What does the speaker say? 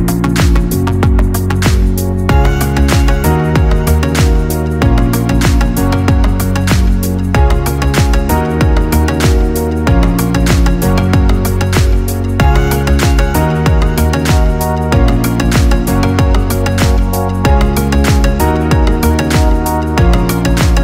(no speech)